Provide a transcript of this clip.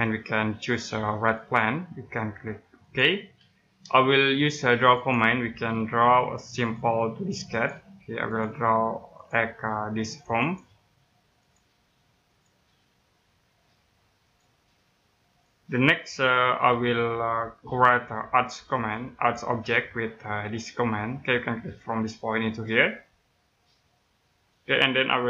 and we can choose a red plan. We can click OK. I will use a draw command. We can draw a simple to this cat. Okay, I will take this form. The next I will create add command, add object with this command. Okay, you can click from this point into here. Okay, and then I will